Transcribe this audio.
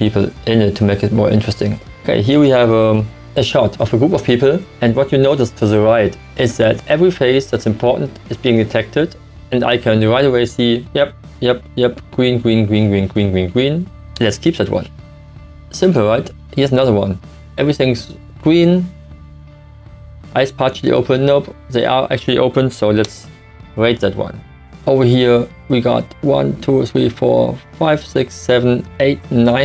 people in it to make it more interesting. Okay, here we have a shot of a group of people, and what you notice to the right is that every face that's important is being detected, and I can right away see, yep, green, green, green, green, green, green, green. Let's keep that one. Simple, right? Here's another one. Everything's green. Eyes partially open. Nope, they are actually open, so let's rate that one. Over here we got 1, 2, 3, 4, 5, 6, 7, 8, 9